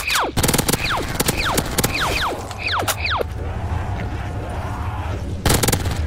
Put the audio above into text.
(no speech)